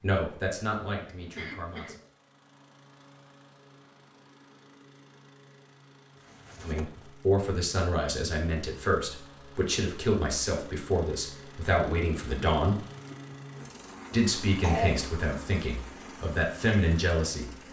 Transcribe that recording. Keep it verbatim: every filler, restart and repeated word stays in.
No, that's not like Dmitry Karamazov. Coming, or for the sunrise as I meant at first, but should have killed myself before this, without waiting for the dawn. Did speak in haste without thinking, of that feminine jealousy,